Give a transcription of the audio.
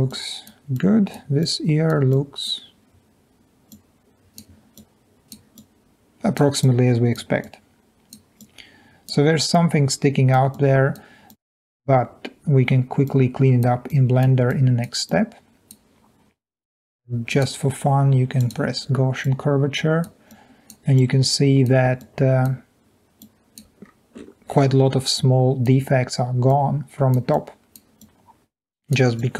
Looks good. This ear looks approximately as we expect. So there's something sticking out there, but we can quickly clean it up in Blender in the next step. Just for fun, you can press Gaussian curvature, and you can see that quite a lot of small defects are gone from the top, just because